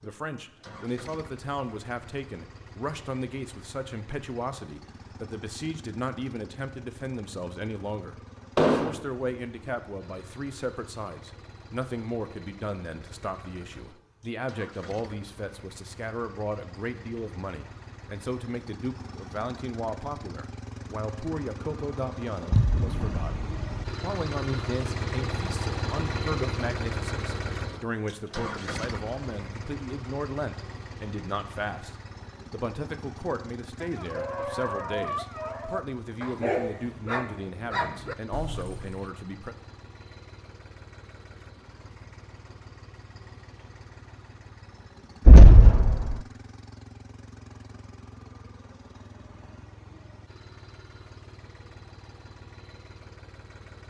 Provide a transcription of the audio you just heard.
The French, when they saw that the town was half taken, rushed on the gates with such impetuosity that the besieged did not even attempt to defend themselves any longer. They forced their way into Capua by 3 separate sides. Nothing more could be done then to stop the issue. The object of all these fetes was to scatter abroad a great deal of money, and so to make the Duke of Valentinois popular, while poor Jacopo da Piano was forgotten. Following on these dances came feasts of unheard of magnificence, during which the Pope, in the sight of all men, completely ignored Lent and did not fast. The pontifical court made a stay there of several days, partly with the view of making the Duke known to the inhabitants, and also in order to be